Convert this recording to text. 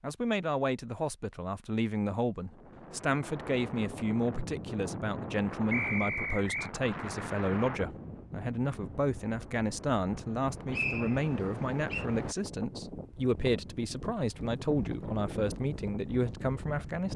As we made our way to the hospital after leaving the Holborn, Stamford gave me a few more particulars about the gentleman whom I proposed to take as a fellow lodger. I had enough of both in Afghanistan to last me for the remainder of my natural existence. You appeared to be surprised when I told you on our first meeting that you had come from Afghanistan.